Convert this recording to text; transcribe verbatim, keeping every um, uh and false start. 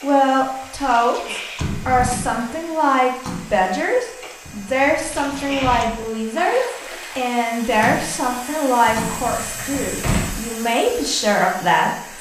Well, toads are something like badgers, they're something like lizards, and they're something like corkscrews. You may be sure of that,